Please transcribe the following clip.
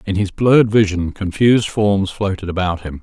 In his blurred vision, confused forms floated about him.